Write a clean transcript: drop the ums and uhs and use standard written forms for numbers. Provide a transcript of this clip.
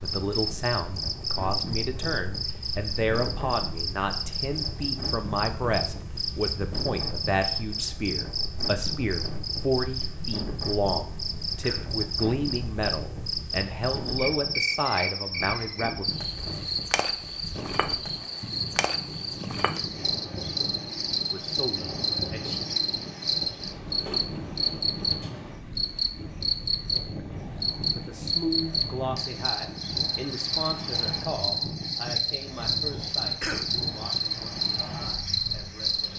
but the little sound caused me to turn, and there upon me, not 10 feet from my breast, was the point of that huge spear, a spear 40 feet long, tipped with gleaming metal, and held low at the side of a mounted replica. Was so weak, and she... With a smooth, glossy hide. In response to her call, I obtained my first sight of the blue mocking one as red.